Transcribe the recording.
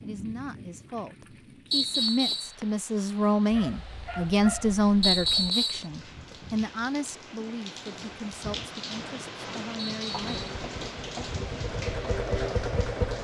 It is not his fault. He submits to Mrs. Romaine against his own better conviction and the honest belief that he consults the interests of our married life.